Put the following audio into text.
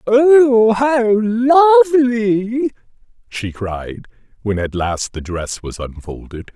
"Oh, how lovely!" she cried, when at last the dress was unfolded.